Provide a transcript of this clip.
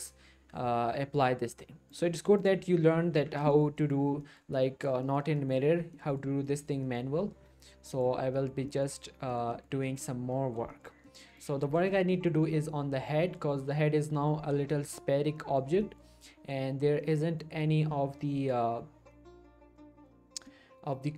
apply this thing. So it is good that you learned that how to do like not in mirror, how to do this thing manual. So I will be just doing some more work. So the work I need to do is on the head, because the head is now a little spheric object and there isn't any of the